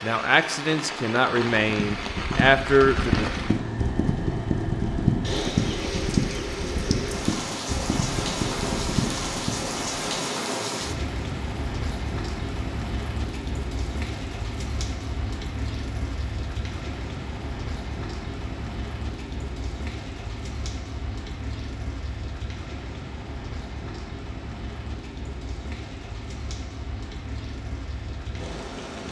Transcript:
Now, accidents cannot remain after the...